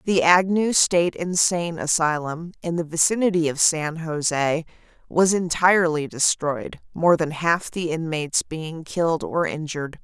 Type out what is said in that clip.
The Agnew State Insane Asylum in the vicinity of San Jose was entirely destroyed, more than half the inmates being killed or injured.